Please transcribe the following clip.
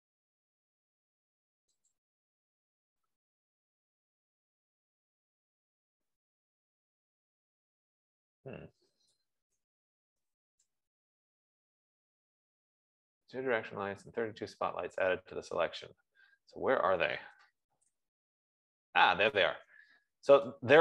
Two direction lights and 32 spotlights added to the selection. So where are they? Ah, there they are. So there